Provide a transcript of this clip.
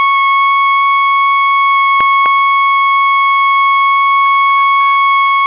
(no speech)